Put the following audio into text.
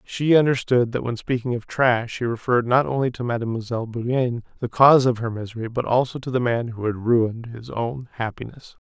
She understood that when speaking of trash, she referred not only to Mademoiselle Bourienne, the cause of her misery, but also to the man who had ruined his own happiness.